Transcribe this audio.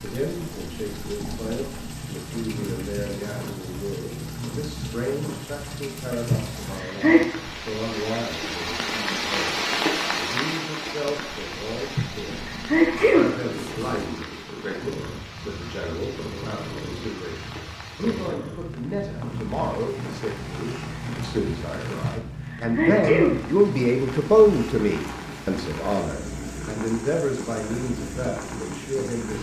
Again, we'll shake the planet, the feeling of their God in the world. This strange sexual paradox of our life, so unwise, dreams itself for all to be blind to regular, with the general from around consideration. We're going to put the net out tomorrow, he said to me, as soon as I arrived, and then you'll be able to bone to me, and said honor, and endeavors by means of that to ensure him